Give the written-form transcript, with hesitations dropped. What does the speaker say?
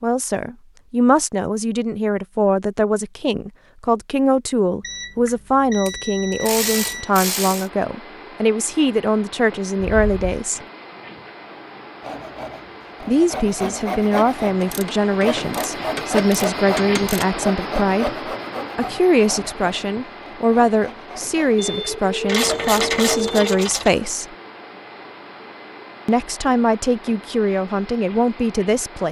Well, sir, you must know, as you didn't hear it afore, that there was a king, called King O'Toole, who was a fine old king in the old ancient times long ago, and it was he that owned the churches in the early days. These pieces have been in our family for generations, said Mrs. Gregory with an accent of pride. A curious expression, or rather, series of expressions, crossed Mrs. Gregory's face. Next time I take you curio hunting, it won't be to this place.